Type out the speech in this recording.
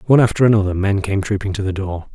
One after another, men came trooping to the door.